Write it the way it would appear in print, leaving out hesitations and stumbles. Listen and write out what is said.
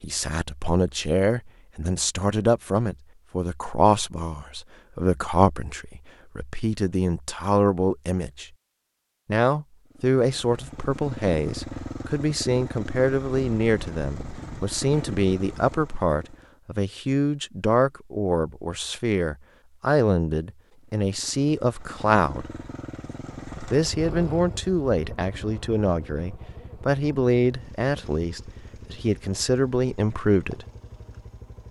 He sat upon a chair, and then started up from it, for the crossbars of the carpentry repeated the intolerable image. Now, through a sort of purple haze, could be seen comparatively near to them what seemed to be the upper part of a huge dark orb or sphere, islanded in a sea of cloud. This he had been born too late actually to inaugurate, but he believed, at least, that he had considerably improved it.